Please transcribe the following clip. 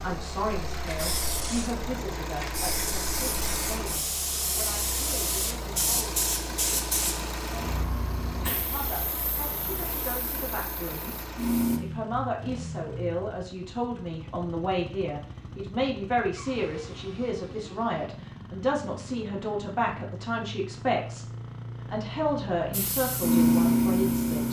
I'm sorry, Miss Clare. You have visited us at the complete stage. When I hear you Mother, has she been going to the back room? If her mother is so ill, as you told me on the way here, it may be very serious if she hears of this riot, and does not see her daughter back at the time she expects, and held her encircled in one for an instant.